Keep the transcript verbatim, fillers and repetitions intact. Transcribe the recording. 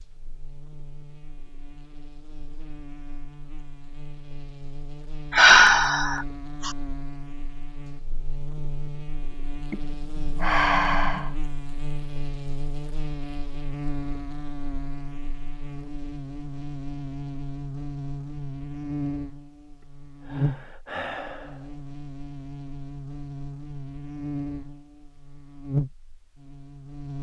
(no speech)